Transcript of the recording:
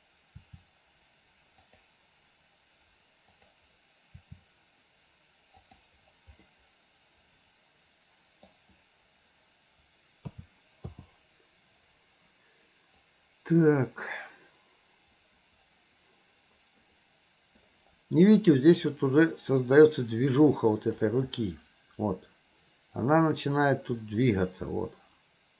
Так. Не видите, вот здесь вот уже создается движуха вот этой руки. Вот. Она начинает тут двигаться. Вот.